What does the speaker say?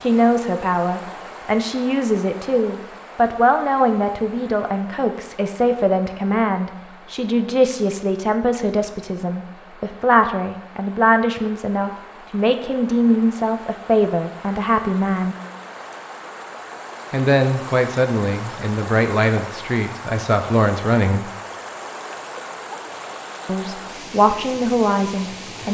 She knows her power, and she uses it too, but well knowing that to wheedle and coax is safer than to command, she judiciously tempers her despotism with flattery and blandishments enough to make him deem himself a favored and a happy man. And then, quite suddenly, in the bright light of the street, I saw Florence running, watching the horizon,